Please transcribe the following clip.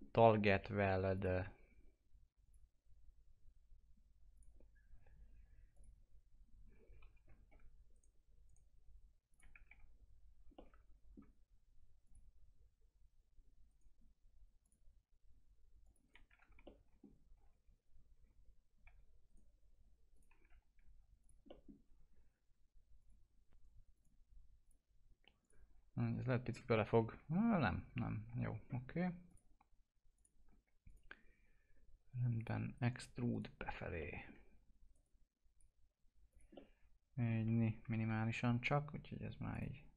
get valid ez lehet picit belefog. Nem. Jó, oké. Rendben, extrude befelé. Így minimálisan csak, úgyhogy ez már így